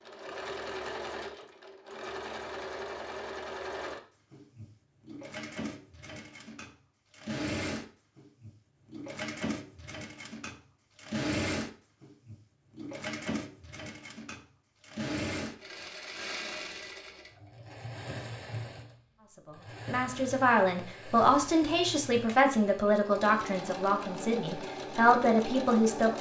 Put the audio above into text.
Masters of Ireland, while ostentatiously professing the political doctrines of Locke and Sidney, held that a people who spoke